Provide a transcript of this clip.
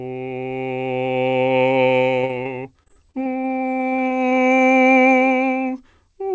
(no speech)